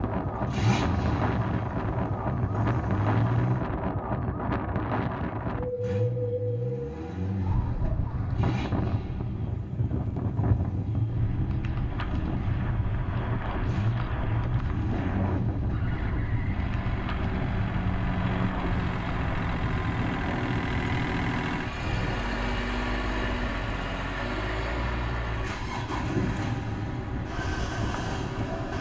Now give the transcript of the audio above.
(no speech)